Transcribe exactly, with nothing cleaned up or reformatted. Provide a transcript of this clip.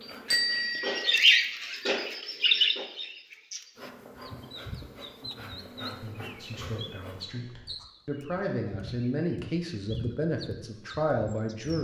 Depriving us in many cases of the benefits of trial by jury.